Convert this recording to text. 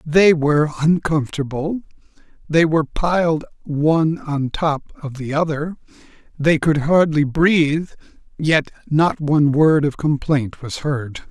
They were uncomfortable. They were piled one on top of the other. They could hardly breathe, yet not one word of complaint was heard.